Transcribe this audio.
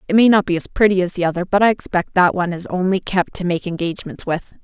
It may not be as pretty as the other, but I expect that one is only kept to make engagements with.